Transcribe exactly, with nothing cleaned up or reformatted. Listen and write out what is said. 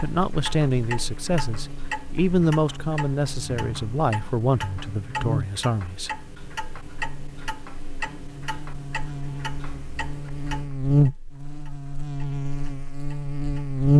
But notwithstanding these successes, even the most common necessaries of life were wanting to the victorious armies.